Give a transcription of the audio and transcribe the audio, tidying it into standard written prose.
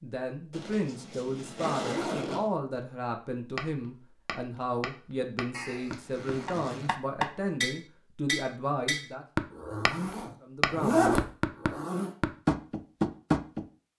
Then the prince told his father all that had happened to him and how he had been saved several times by attending to the advice that from the Brahmin.